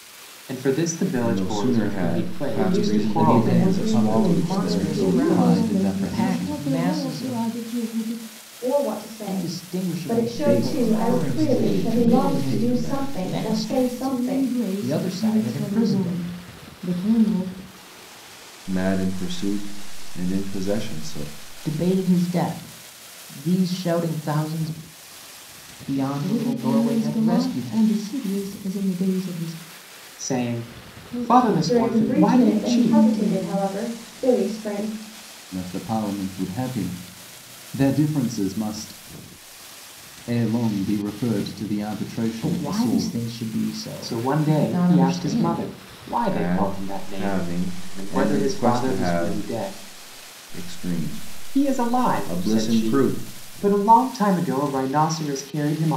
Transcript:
And for this the village boards are to be played used to quarrel dance of some all of monsters of packed masses or what to say. But it showed too, as clearly, that he longed to do something or say something. The other side had imprisoned him. The king, mad in pursuit and in possession, so debated his death. These shouting thousands beyond the little doorway had rescued him. And the city as in the days of his saying, "Fatherless orphan, why didn't you?" Hesitated, however, Billy's friend. That the Parliament would have him. Their differences must, ere long, be referred to the arbitration of the sword. Why these things should be so? So one day he asked his mother why they called him that name, and whether his father was really dead. Extreme. He is alive, a bliss in proof. But a long time ago a rhinoceros carried him